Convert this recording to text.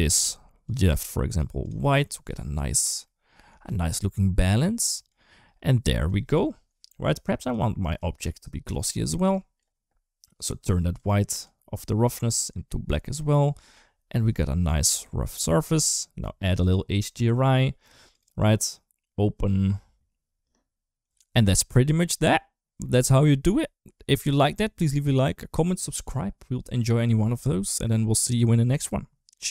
this. You have, for example, white to get a nice looking balance. And there we go. Right? Perhaps I want my object to be glossy as well. So turn that white of the roughness into black as well. And we got a nice rough surface. Now add a little HDRI, right? Open. And that's pretty much that. That's how you do it. If you like that, please leave a like, a comment, subscribe. We'll enjoy any one of those. And then we'll see you in the next one.